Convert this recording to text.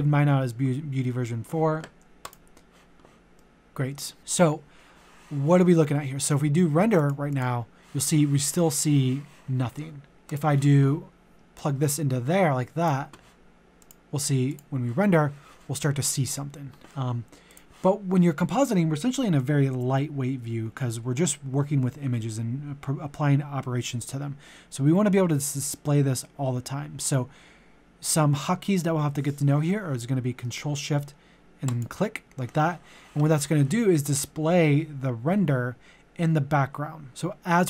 Mine out as beauty version 4. Great. So what are we looking at here? So if we do render right now, you'll see we still see nothing. If I do plug this into there like that, we'll see when we render, we'll start to see something. But when you're compositing, we're essentially in a very lightweight view because we're just working with images and applying operations to them. So we want to be able to display this all the time. So some hotkeys that we'll have to get to know here is going to be Control-Shift and then click like that. And what that's going to do is display the render in the background. So as